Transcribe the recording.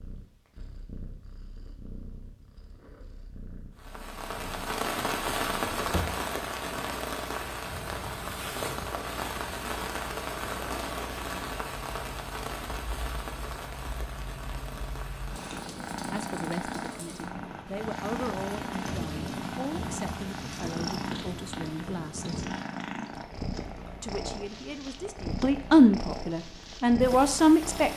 As for the rest of the committee, they were overawed and blind, all excepting the fellow with the tortoise-rimmed glasses, to which he adhered was distinctly unpopular, and there was some expectation